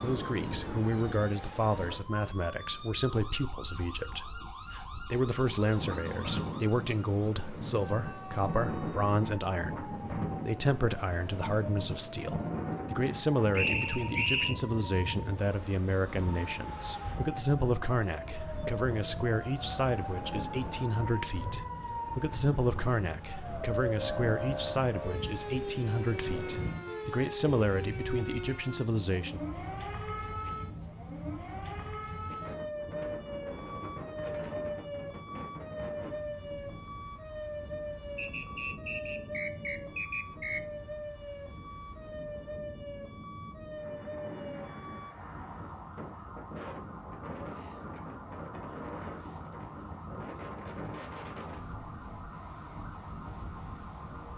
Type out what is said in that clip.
Those Greeks, whom we regard as the fathers of mathematics, were simply pupils of Egypt. They were the first land surveyors. They worked in gold, silver, copper, bronze, and iron. They tempered iron to the hardness of steel. The great similarity between the Egyptian civilization and that of the American nations. Look at the Temple of Karnak, covering a square each side of which is 1,800 feet. Look at the Temple of Karnak, covering a square each side of which is 1,800 feet. The great similarity between the Egyptian civilization